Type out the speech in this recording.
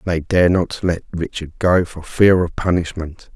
They dare not let Richard go for fear of punishment.